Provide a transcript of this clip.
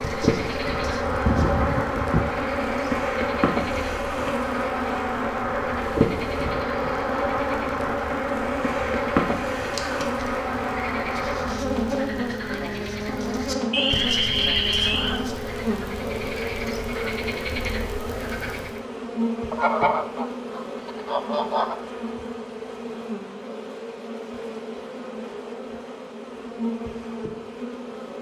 (no speech)